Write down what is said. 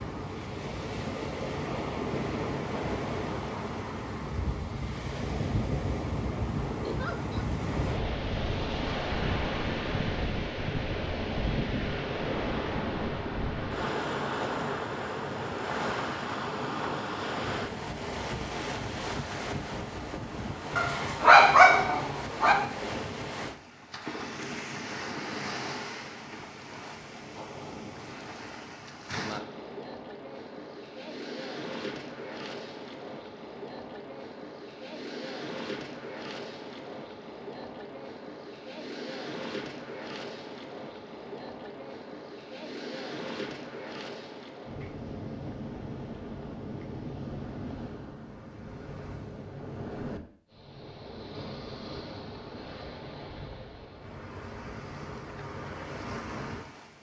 (no speech)